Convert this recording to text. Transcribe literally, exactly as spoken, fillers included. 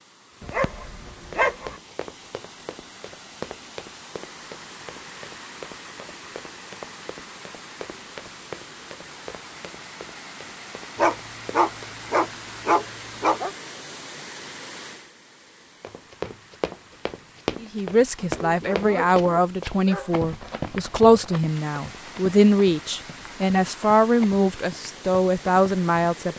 He risked his life every hour of the twenty-four, was close to him now, within reach, and as far removed as though a thousand miles separated.